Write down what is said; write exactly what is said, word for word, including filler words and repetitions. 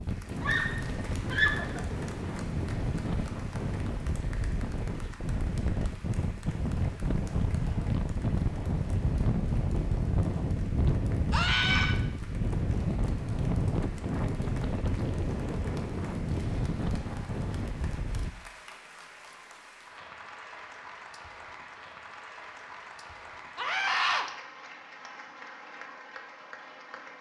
(no speech)